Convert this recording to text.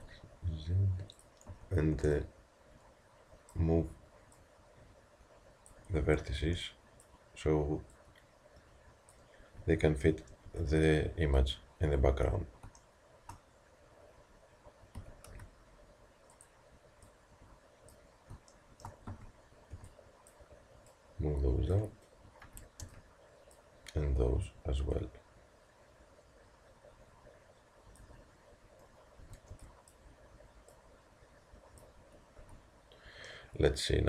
zoom and move the vertices so they can fit the image in the background. Move those up and those as well. Let's see